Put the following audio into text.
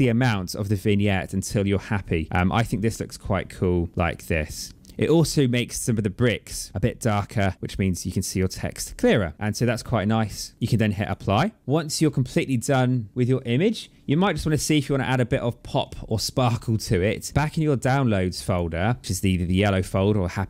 the amount of the vignette until you're happy. I think this looks quite cool like this. It also makes some of the bricks a bit darker, which means you can see your text clearer. And so that's quite nice. You can then hit apply. Once you're completely done with your image, you might just want to see if you want to add a bit of pop or sparkle to it. Back in your downloads folder, which is the yellow folder or happy